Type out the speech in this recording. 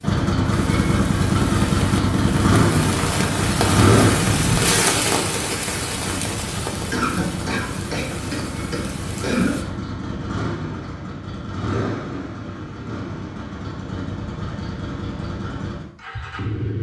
(no speech)